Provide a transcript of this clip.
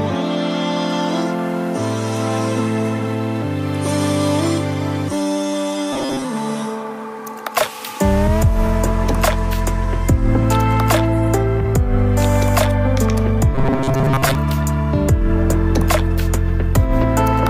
(no speech)